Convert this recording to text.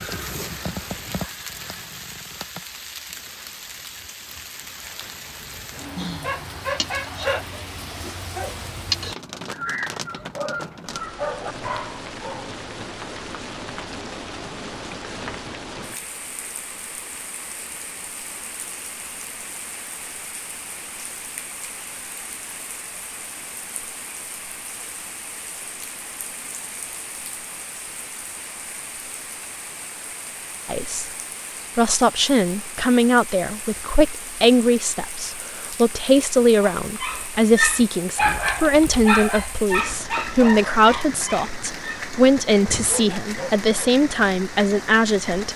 Rostopchin, coming out there with quick, angry steps, looked hastily around, as if seeking something. The superintendent of police, whom the crowd had stopped, went in to see him, at the same time as an adjutant